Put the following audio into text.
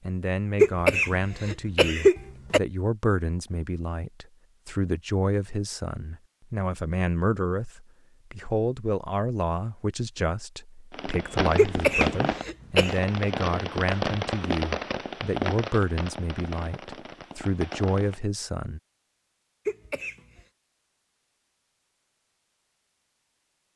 And then may God grant unto you that your burdens may be light, through the joy of his Son. Now if a man murdereth, behold, will our law, which is just, take the life of his brother? And then may God grant unto you that your burdens may be light, through the joy of his Son.